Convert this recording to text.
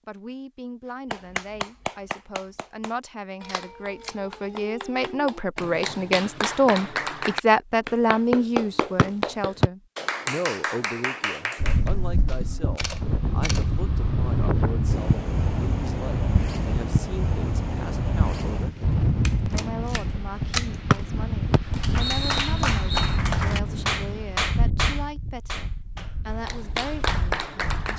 But we, being blinder than they, I suppose, and not having had a great snow for years, made no preparation against the storm, except that the lambing ewes were in shelter. No, O Bulukiya, unlike thyself, I have looked upon our lord Solomon in his life, and have seen things past count already. May my lord the Marquis owes money, and there was another nobleman, or else a chevalier, that she liked better, and that was very fond of her, and